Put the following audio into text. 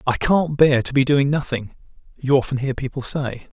"I can't bear to be doing nothing," you often hear people say.